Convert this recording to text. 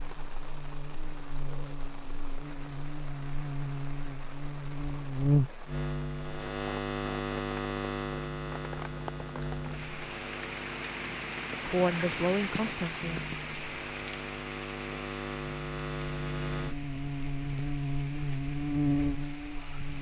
Warn the flowing constantly.